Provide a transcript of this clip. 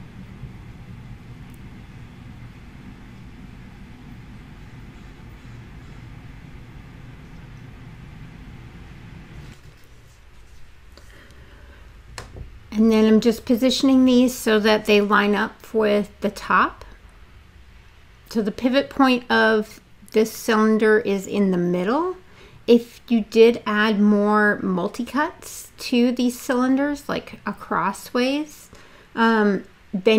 And then I'm just positioning these so that they line up with the top. So the pivot point of this cylinder is in the middle. If you did add more multi-cuts to these cylinders, like acrossways, then